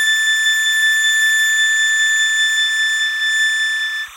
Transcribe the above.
(no speech)